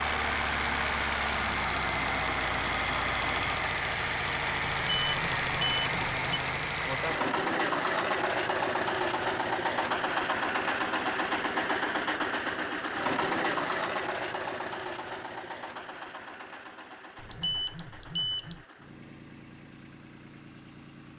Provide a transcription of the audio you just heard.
(no speech)